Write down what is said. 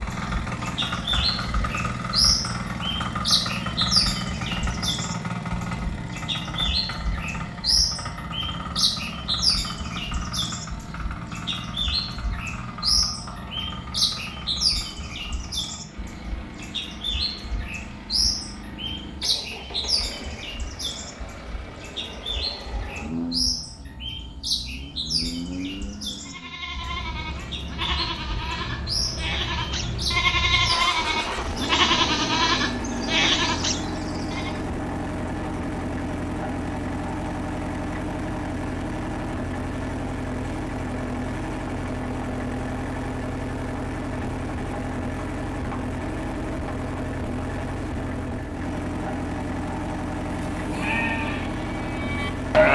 (no speech)